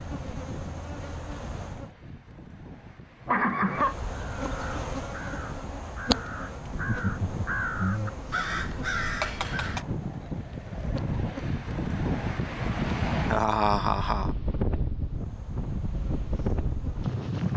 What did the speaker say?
Ha ha ha ha.